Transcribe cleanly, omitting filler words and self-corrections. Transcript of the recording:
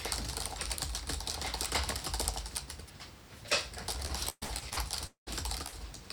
(no speech)